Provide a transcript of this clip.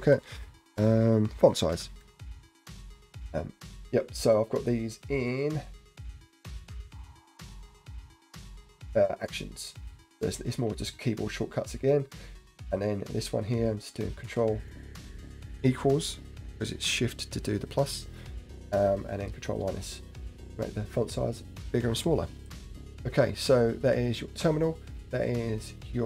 Okay, font size. Yep, so I've got these in actions. It's more just keyboard shortcuts again. And then this one here, I'm just doing Control equals, because it's Shift to do the plus. And then Control minus to make the font size bigger and smaller. Okay, so that is your terminal. That is your